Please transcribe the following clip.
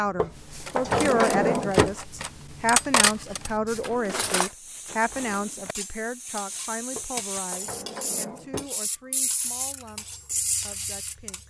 powder. Procure at a druggist's ½ ounce of powdered orris root, ½ ounce of prepared chalk finely pulverized, and 2 or 3 small lumps of Dutch pink.